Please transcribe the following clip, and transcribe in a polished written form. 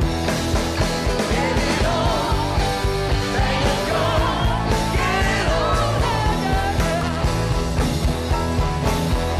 (no speech)